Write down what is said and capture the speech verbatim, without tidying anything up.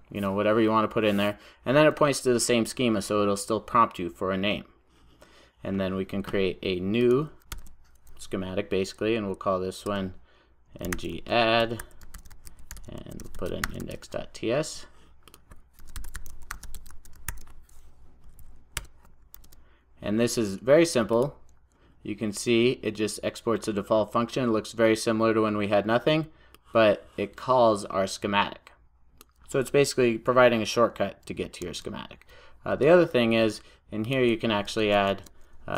you know, whatever you want to put in there. And then it points to the same schema, so it'll still prompt you for a name. And then we can create a new schematic basically, and we'll call this one ng add, and we'll put in index.ts. And this is very simple. You can see it just exports a default function. It looks very similar to when we had nothing, but it calls our schematic. So it's basically providing a shortcut to get to your schematic. Uh, the other thing is, in here you can actually add uh,